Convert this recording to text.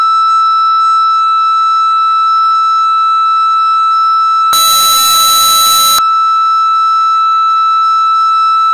(no speech)